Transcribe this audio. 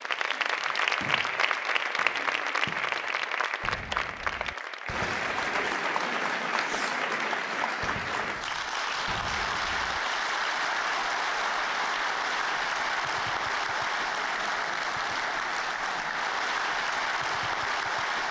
(no speech)